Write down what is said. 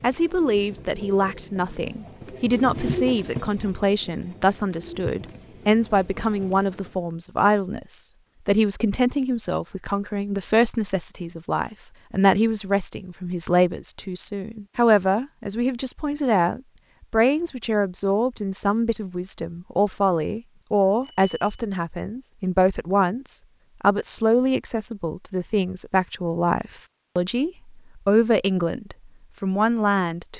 As he believed that he lacked nothing, he did not perceive that contemplation, thus understood, ends by becoming one of the forms of idleness, that he was contenting himself with conquering the first necessities of life, and that he was resting from his labours too soon. However, as we have just pointed out, brains which are absorbed in some bit of wisdom or folly, or, as it often happens, in both at once, are but slowly accessible to the things of actual life. Over England, from one land to